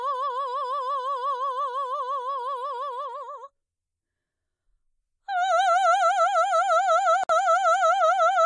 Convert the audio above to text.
(no speech)